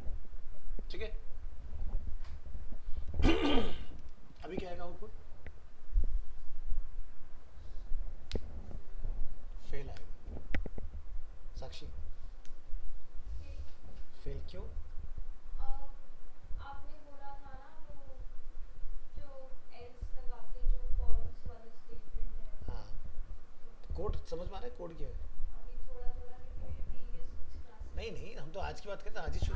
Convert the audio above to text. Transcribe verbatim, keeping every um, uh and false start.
ठीक है। अभी क्या आएगा आउटपुट? फेल आएगा। साक्षी फेल क्यों? आपने बोला था ना वो जो एल्स लगा के जो फॉल्स वाला स्टेटमेंट है। हाँ तो कोड समझ में आ रहा है? कोड क्या है? अभी थोड़ा थोड़ा प्रीवियस कुछ क्लास नहीं नहीं हम तो आज की बात करते हैं, आज ही